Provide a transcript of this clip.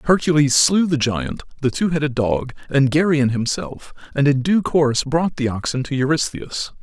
Hercules slew the giant, the two-headed dog, and Geryon himself, and in due course brought the oxen to Eurystheus.